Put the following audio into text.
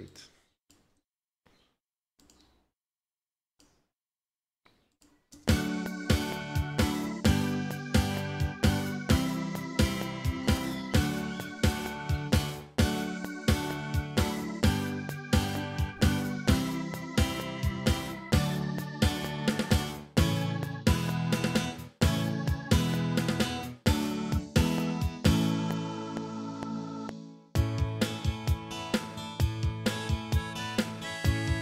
(no speech)